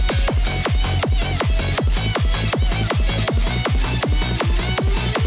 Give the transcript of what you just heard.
(no speech)